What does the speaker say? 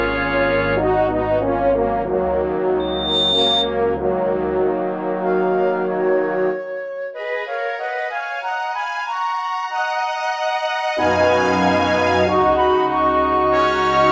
(no speech)